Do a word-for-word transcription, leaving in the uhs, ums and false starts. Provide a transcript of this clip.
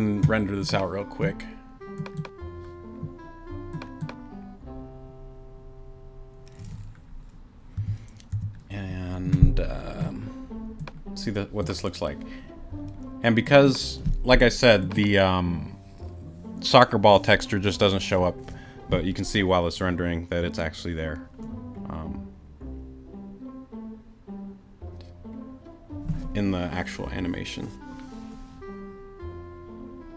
Render this out real quick. And um, see the, what this looks like. And because, like I said, the um, soccer ball texture just doesn't show up, but you can see while it's rendering that it's actually there. Um, in the actual animation.